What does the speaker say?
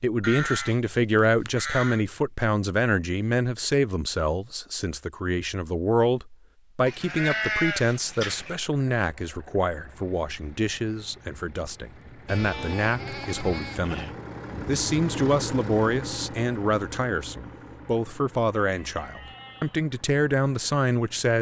It would be interesting to figure out just how many foot-pounds of energy men have saved themselves, since the creation of the world, by keeping up the pretense that a special knack is required for washing dishes and for dusting, and that the knack is wholly feminine. This seems to us laborious and rather tiresome, both for father and child. Tempting to tear down the sign which says,